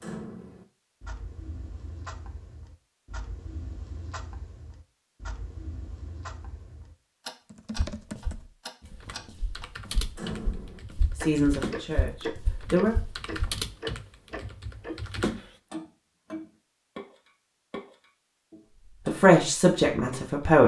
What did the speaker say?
Seasons of the Church. A fresh subject matter for poetry.